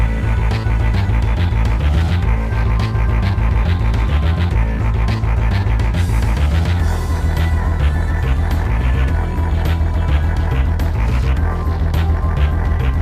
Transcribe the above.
(no speech)